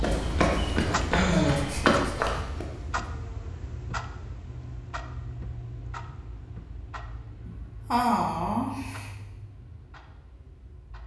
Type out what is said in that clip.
Aww.